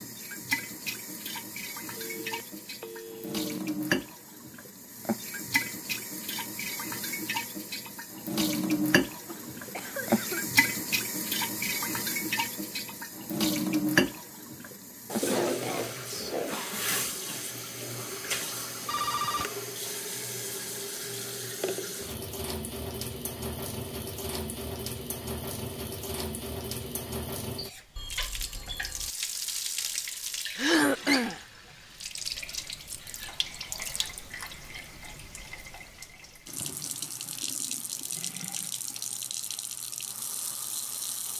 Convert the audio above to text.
(no speech)